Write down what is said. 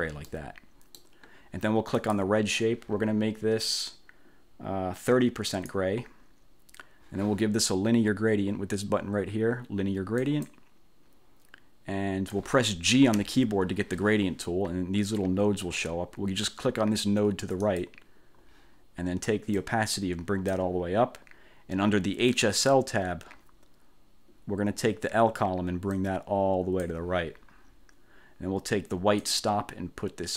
like that. And then we'll click on the red shape. We're going to make this 30% gray. And then we'll give this a linear gradient with this button right here, linear gradient. And we'll press G on the keyboard to get the gradient tool, and these little nodes will show up. We just click on this node to the right, and then take the opacity and bring that all the way up. And under the HSL tab, we're going to take the L column and bring that all the way to the right. And then we'll take the white stop and put this